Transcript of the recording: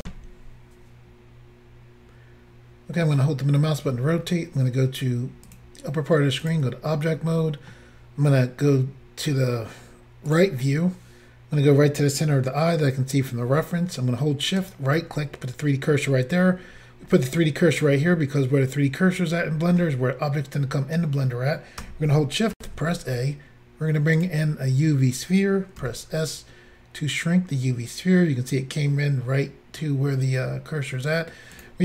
Okay, I'm going to hold the middle mouse button to rotate. I'm going to go to upper part of the screen, go to object mode. I'm going to go to the right view. I'm going to go right to the center of the eye that I can see from the reference. I'm going to hold shift, right click to put the 3D cursor right there. We put the 3D cursor right here because where the 3D cursor is at in Blender is where objects tend to come into Blender at. We're going to hold shift, press A. We're going to bring in a UV sphere, press S to shrink the UV sphere. You can see it came in right to where the cursor is at.